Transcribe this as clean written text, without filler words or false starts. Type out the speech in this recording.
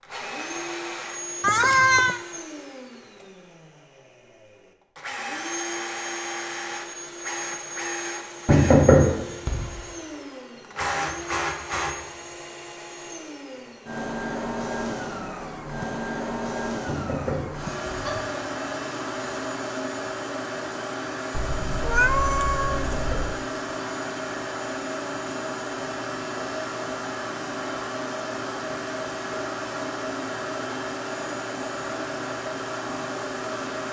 (no speech)